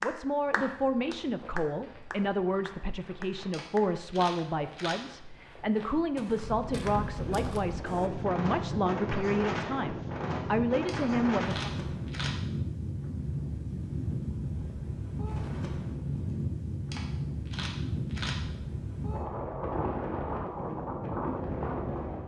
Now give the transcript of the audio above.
What's more, the formation of coal, in other words, the petrification of forests swallowed by floods, and the cooling of basaltic rocks likewise called for a much longer period of time. I related to him what